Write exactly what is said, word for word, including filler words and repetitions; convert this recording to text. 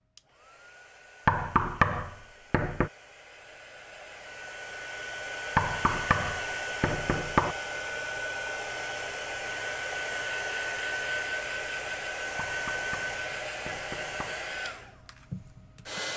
(no speech)